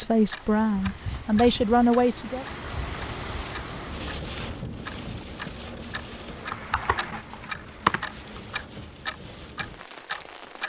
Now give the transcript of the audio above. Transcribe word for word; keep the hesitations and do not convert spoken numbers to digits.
face brown, and they should run away together.